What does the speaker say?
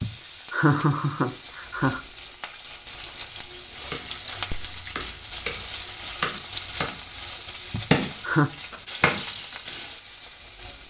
(no speech)